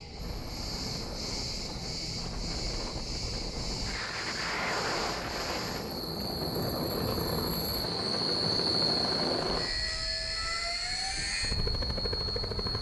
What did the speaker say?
(no speech)